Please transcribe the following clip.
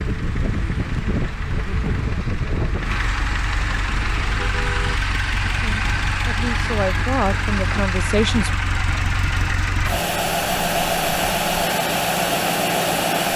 At least so I thought from the conversations